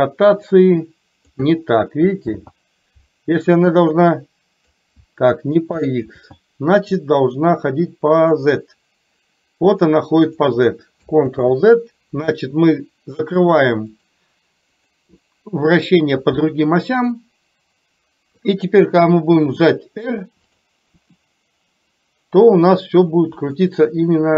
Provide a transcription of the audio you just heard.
Ротации не так, видите? Если она должна так, не по X, значит должна ходить по Z. Вот она ходит по Z. Ctrl-Z, значит мы закрываем вращение по другим осям. И теперь, когда мы будем жать R, то у нас все будет крутиться именно